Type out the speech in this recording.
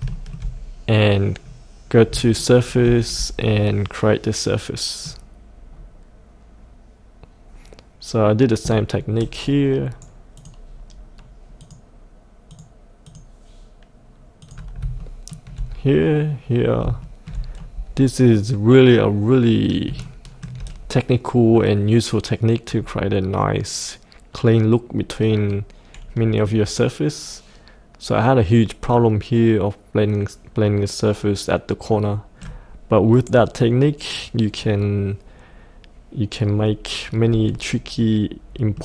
and go to surface and create the surface. So I did the same technique here. Here. This is really a really technical and useful technique to create a nice clean look between many of your surface. So I had a huge problem here of blending the surface at the corner, but with that technique you can make many tricky